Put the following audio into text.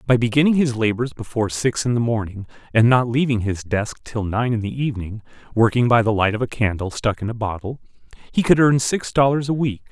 By beginning his labors before 6 in the morning, and not leaving his desk till 9 in the evening, working by the light of a candle stuck in a bottle, he could earn $6 a week,